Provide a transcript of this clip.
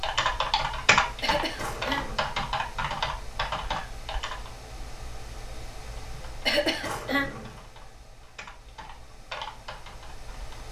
(no speech)